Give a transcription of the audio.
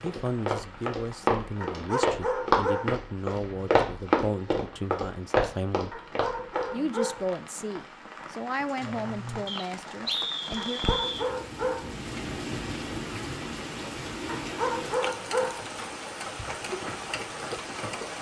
He found Mrs. Gilroy sleeping in the mystery and did not know what was the bond between her and Sir Simon. You just go and see. So I went home and told Master, and here...